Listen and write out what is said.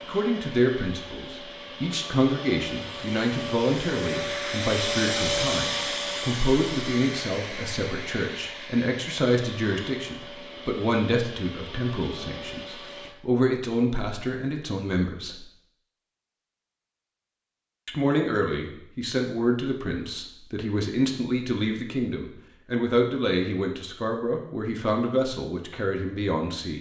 According to their principles, each congregation, united voluntarily and by spiritual tie, composed within itself a separate church, and exercised a jurisdiction, but one destitute of temporal sanctions, over its own pastor and its own members. Next morning early, he sent word to the prince that he was instantly to leave the kingdom, and without delay he went to Scarborough, where he found a vessel which carried him beyond sea.